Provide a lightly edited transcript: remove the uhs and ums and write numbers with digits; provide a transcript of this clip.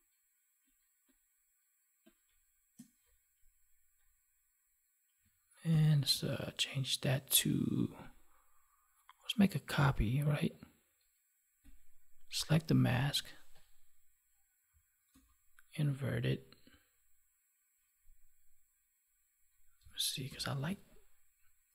And let's change that to, let's make a copy, right? Select the mask, invert it. Let's see, because I like